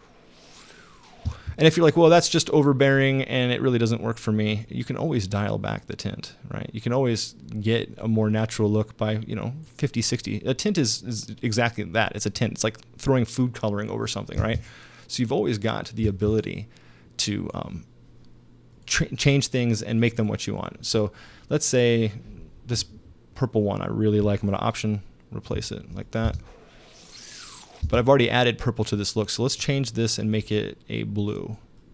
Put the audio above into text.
And if you're like, well, that's just overbearing and it really doesn't work for me, you can always dial back the tint, right? You can always get a more natural look by, 50, 60. A tint is exactly that. It's a tint. It's like throwing food coloring over something, right? So you've always got the ability to change things and make them what you want. So let's say this purple one I really like. I'm going to option replace it like that. But I've already added purple to this look, so let's change this and make it a blue.